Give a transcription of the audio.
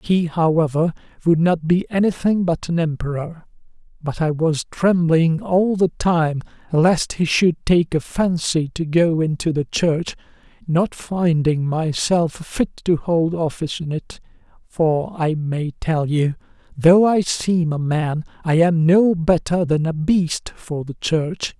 He, however, would not be anything but an emperor. But I was trembling all the time lest he should take a fancy to go into the church, not finding myself fit to hold office in it. For I may tell you, though I seem a man, I am no better than a beast for the church.